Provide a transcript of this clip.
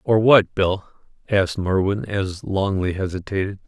Or what, Bill? Asked Merwin as Longley hesitated.